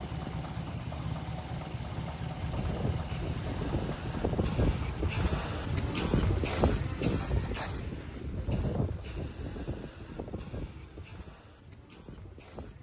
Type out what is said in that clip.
(no speech)